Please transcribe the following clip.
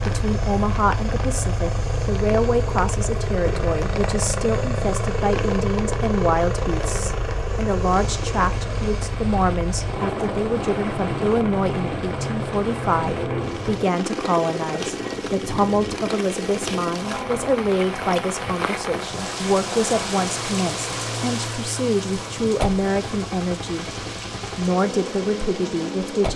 Between Omaha and the Pacific, the railway crosses a territory which is still infested by Indians and wild beasts, and a large tract which the Mormons, after they were driven from Illinois in 1845, began to colonize. The tumult of Elizabeth's mind was allayed by this conversation. Work was at once commenced, and pursued with true American energy, nor did the rapidity with which